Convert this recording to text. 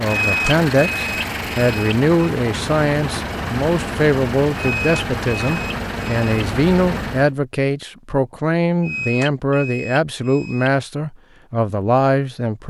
of Pandect had renewed a science most favorable to despotism, and his venal advocates proclaimed the emperor the absolute master of the lives and